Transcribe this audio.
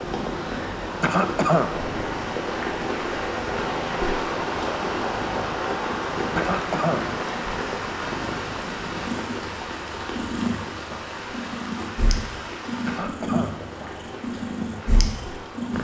(no speech)